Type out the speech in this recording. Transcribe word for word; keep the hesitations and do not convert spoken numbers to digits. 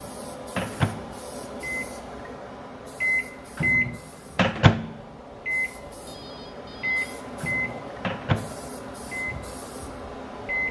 (no speech)